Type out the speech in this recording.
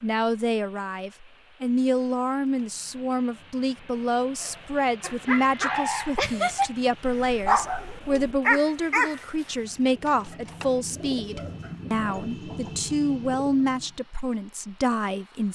Now they arrive, and the alarm in the swarm of bleak below spreads with magical swiftness to the upper layers, where the bewildered little creatures make off at full speed. Now, the two well-matched opponents dive in